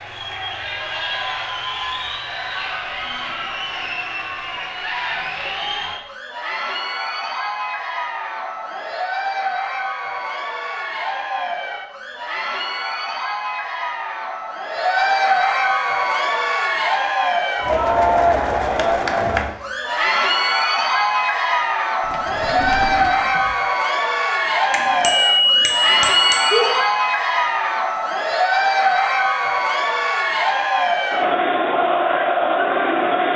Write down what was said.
(no speech)